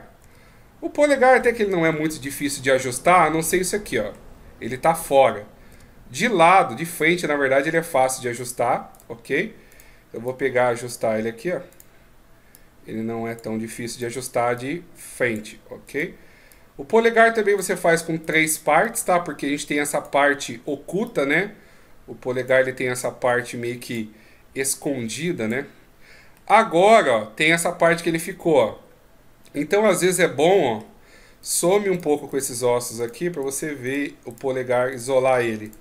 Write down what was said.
O polegar até que ele não é muito difícil de ajustar, a não ser isso aqui, ó. Ele tá fora. De lado, de frente, na verdade, ele é fácil de ajustar, ok? Eu vou pegar e ajustar ele aqui, ó. Ele não é tão difícil de ajustar de frente, ok? O polegar também você faz com 3 partes, tá? Porque a gente tem essa parte oculta, né? O polegar ele tem essa parte meio que escondida, né? Agora, ó, tem essa parte que ele ficou, ó. Então, às vezes é bom, ó, some um pouco com esses ossos aqui para você ver o polegar, isolar ele.